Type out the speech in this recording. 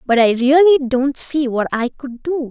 but I really don't see what I could do.